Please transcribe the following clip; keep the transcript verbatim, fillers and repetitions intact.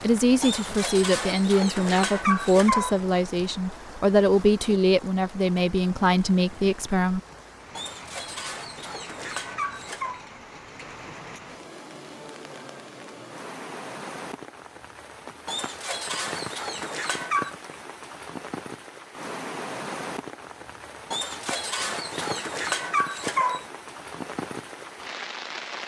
It is easy to foresee that the Indians will never conform to civilization, or that it will be too late whenever they may be inclined to make the experiment.